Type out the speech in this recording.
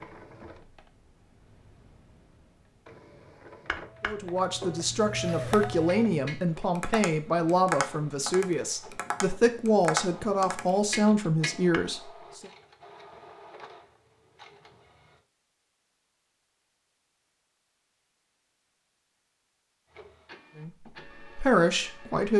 Go to watch the destruction of Herculaneum in Pompeii by lava from Vesuvius. The thick walls had cut off all sound from his ears. Parrish, quite